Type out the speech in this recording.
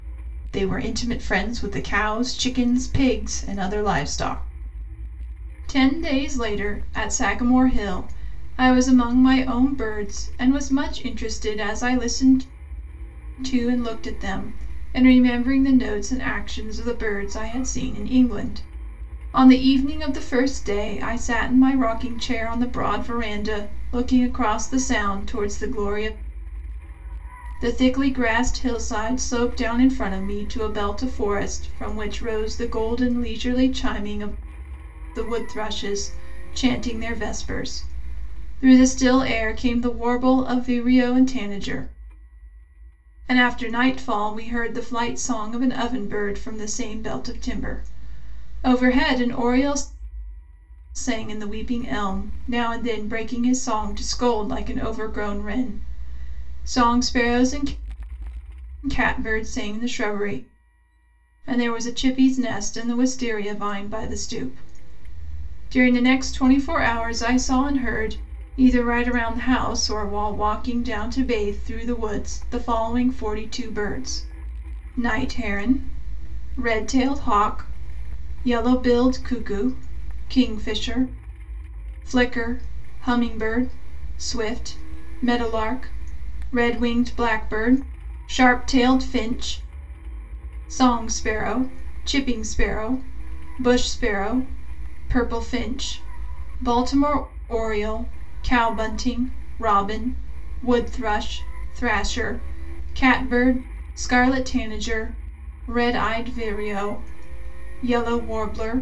They were intimate friends with the cows, chickens, pigs, and other livestock. 10 days later, at Sagamore Hill, I was among my own birds and was much interested as I listened to and looked at them, and remembering the notes and actions of the birds I had seen in England. On the evening of the first day, I sat in my rocking chair on the broad veranda, looking across the Sound towards the glory of the thickly grassed hillside sloped down in front of me to a belt of forest from which rose the golden, leisurely chiming of the wood thrushes, chanting their vespers. Through the still air came the warble of vireo and tanager, and after nightfall we heard the flight song of an oven bird from the same belt of timber. Overhead an oriole sang in the weeping elm, now and then breaking his song to scold like an overgrown wren. Song sparrows and catbirds sang in the shrubbery, and there was a chippy's nest in the wisteria vine by the stoop. During the next 24 hours I saw and heard, either right around the house or while walking down to bathe through the woods, the following 42 birds: night heron, red-tailed hawk, yellow-billed cuckoo, kingfisher, flicker, hummingbird, swift, meadowlark, red-winged blackbird, sharp-tailed finch, song sparrow, chipping sparrow, bush sparrow, purple finch, Baltimore oriole, cow bunting, robin, wood thrush, thrasher, catbird, scarlet tanager, red-eyed vireo, yellow warbler,